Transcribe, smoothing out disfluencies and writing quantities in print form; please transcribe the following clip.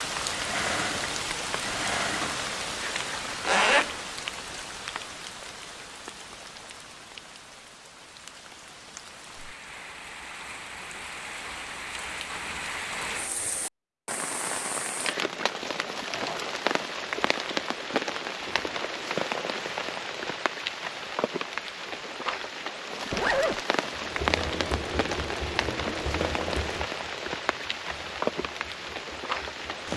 (no speech)